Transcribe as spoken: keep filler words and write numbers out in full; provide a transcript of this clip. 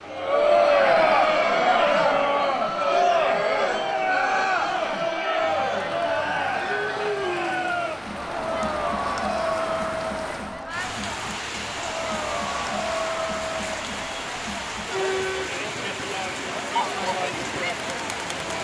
(no speech)